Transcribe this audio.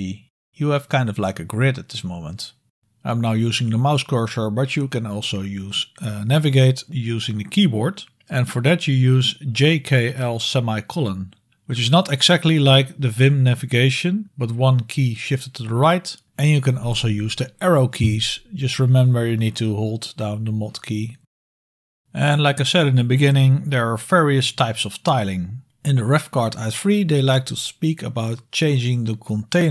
you have kind of like a grid at this moment. I'm now using the mouse cursor, but you can also use navigate using the keyboard. And for that you use JKL semicolon, which is not exactly like the Vim navigation, but one key shifted to the right. And you can also use the arrow keys. Just remember you need to hold down the mod key. And like I said in the beginning, there are various types of tiling. In the RefCard i3 they like to speak about changing the container